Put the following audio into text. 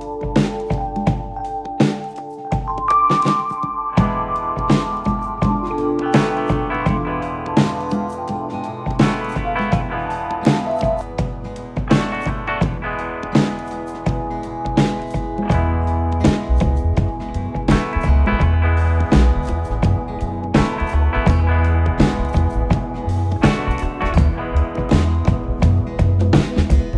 (no speech)